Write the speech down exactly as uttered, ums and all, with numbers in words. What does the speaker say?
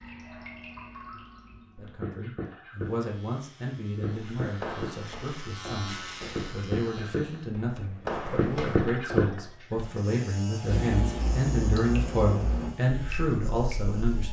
that country, and was at once envied and admired for such virtuous sons, for they were deficient in nothing, but were of great souls, both for laboring with their hands, and enduring of toil, and shrewd also in understanding.